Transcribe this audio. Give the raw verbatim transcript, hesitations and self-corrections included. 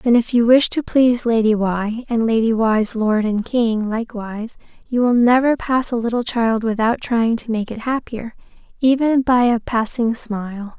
And if you wish to please Lady Y, and Lady Y's lord and king likewise, you will never pass a little child without trying to make it happier, even by a passing smile.